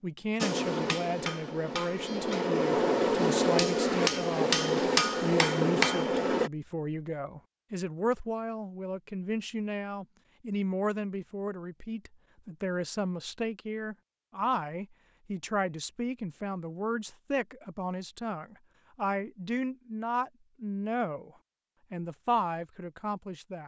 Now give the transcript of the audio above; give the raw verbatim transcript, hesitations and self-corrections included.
We can and shall be glad to make reparation to you to the slight extent of offering you a new suit before you go. Is it worthwhile? Will it convince you now, any more than before, to repeat that there is some mistake here? I, he tried to speak and found the words thick upon his tongue. I do not know. And the five could accomplish that.